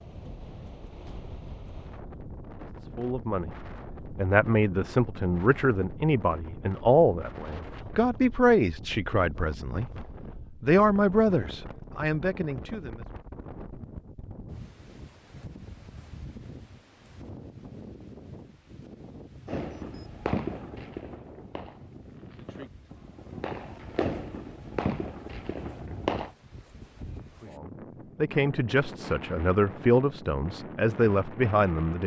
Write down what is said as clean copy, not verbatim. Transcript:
Chests full of money, and that made the simpleton richer than anybody in all that land. "God be praised!" she cried presently. "They are my brothers. I am beckoning to them as they came to just such another field of stones as they left behind them the